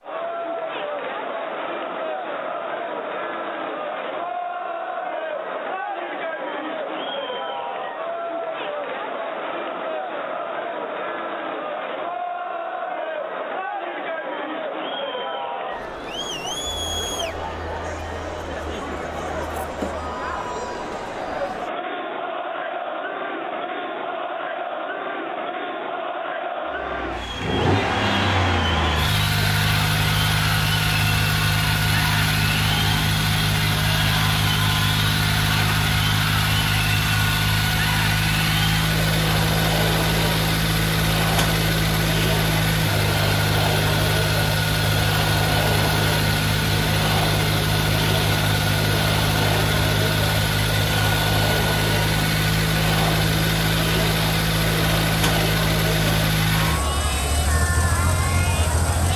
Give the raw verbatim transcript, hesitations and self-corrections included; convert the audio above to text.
(no speech)